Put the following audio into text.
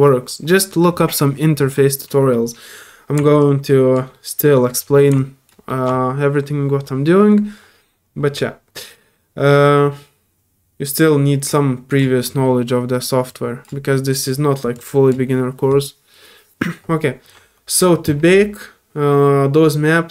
works. Just look up some interface tutorials. I'm going to still explain everything what I'm doing, but yeah, you still need some previous knowledge of the software, because this is not like fully beginner course. Okay, so to bake those maps,